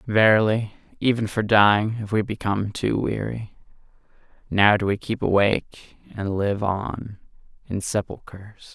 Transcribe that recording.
Verily, even for dying, if we become too weary, now do we keep awake and live on in sepulchres.